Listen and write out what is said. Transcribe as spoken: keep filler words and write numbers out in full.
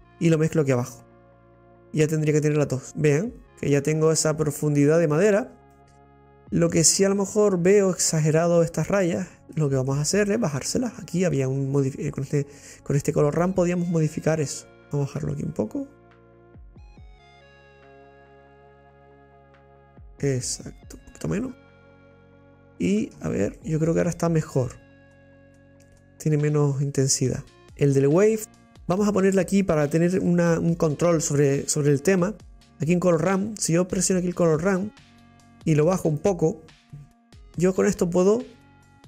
y lo mezclo aquí abajo. Y ya tendría que tener las dos. Vean que ya tengo esa profundidad de madera. Lo que sí a lo mejor veo exagerado estas rayas, lo que vamos a hacer es bajárselas. Aquí había un con este, con este color RAM podíamos modificar eso. Vamos a bajarlo aquí un poco. Exacto, un poquito menos. Y a ver, yo creo que ahora está mejor. Tiene menos intensidad. El del Wave, vamos a ponerle aquí para tener una, un control sobre, sobre el tema. Aquí en Color RAM, si yo presiono aquí el Color RAM y lo bajo un poco, yo con esto puedo